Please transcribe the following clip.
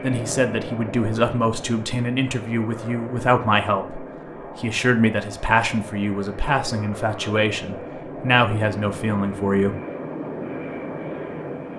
Then he said that he would do his utmost to obtain an interview with you without my help. He assured me that his passion for you was a passing infatuation. Now he has no feeling for you.